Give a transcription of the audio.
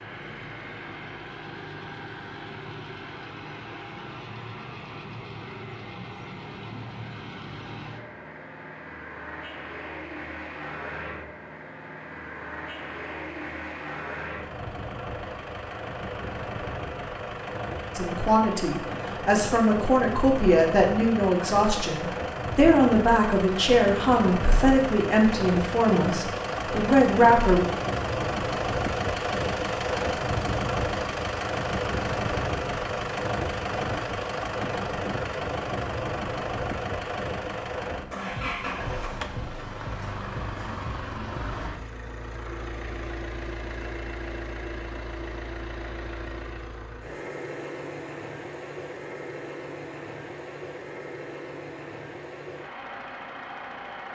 In quantity, as from a cornucopia that knew no exhaustion. There on the back of a chair hung, pathetically empty and formless, a red wrapper